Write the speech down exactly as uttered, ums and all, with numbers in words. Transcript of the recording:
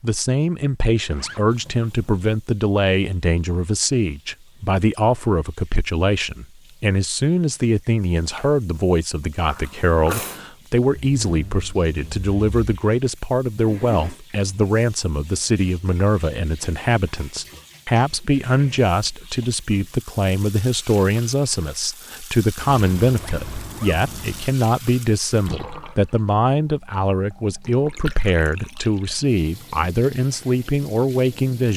The same impatience urged him to prevent the delay and danger of a siege by the offer of a capitulation, and as soon as the Athenians heard the voice of the Gothic herald, they were easily persuaded to deliver the greatest part of their wealth as the ransom of the city of Minerva and its inhabitants. Perhaps be unjust to dispute the claim of the historian Zosimus to the common benefit, yet it cannot be dissembled that the mind of Alaric was ill prepared to receive, either in sleeping or waking vision,